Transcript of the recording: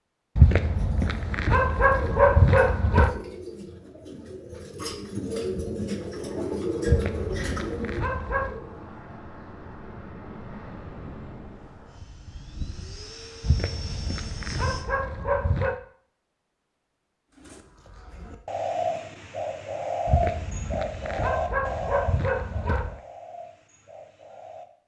(no speech)